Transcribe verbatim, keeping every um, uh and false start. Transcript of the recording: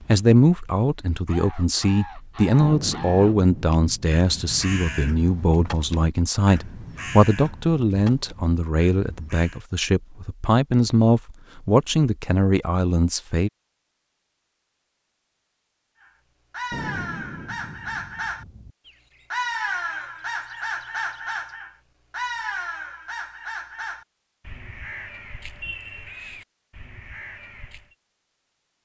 As they moved out into the open sea, the Ennolds all went downstairs to see what their new boat was like inside, while the doctor leant on the rail at the back of the ship with a pipe in his mouth, watching the Canary Islands fade.